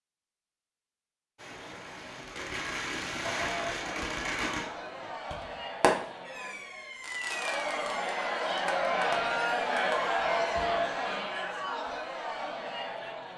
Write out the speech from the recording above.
(no speech)